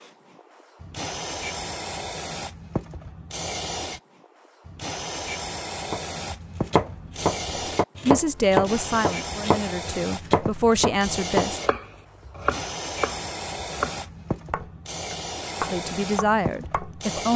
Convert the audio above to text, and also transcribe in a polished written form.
Mrs. Dale was silent for a minute or two before she answered this. "To be desired, if